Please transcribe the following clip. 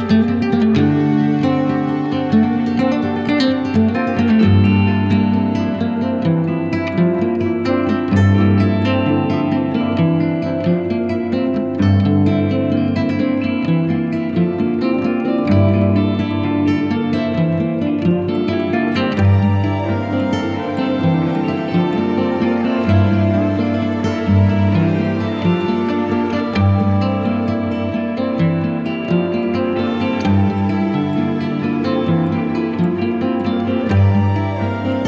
(no speech)